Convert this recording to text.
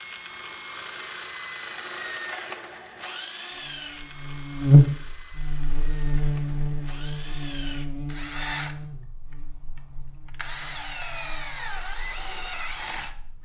(no speech)